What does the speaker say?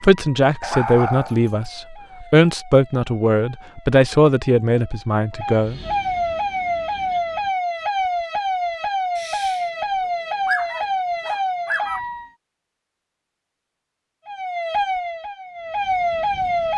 Fritz and Jack said they would not leave us. Ernst spoke not a word, but I saw that he had made up his mind to go.